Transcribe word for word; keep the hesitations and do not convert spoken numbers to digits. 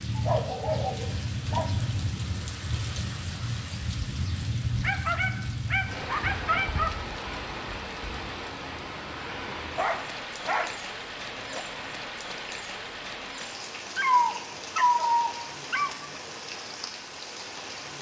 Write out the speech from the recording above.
(no speech)